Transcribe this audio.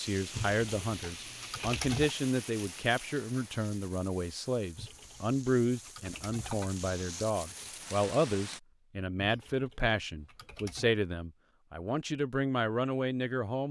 Sears hired the hunters on condition that they would capture and return the runaway slaves, unbruised and untorn by their dogs, while others, in a mad fit of passion, would say to them, "I want you to bring my runaway nigger home